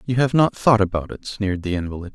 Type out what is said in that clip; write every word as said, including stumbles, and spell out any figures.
You have not thought about it, sneered the invalid.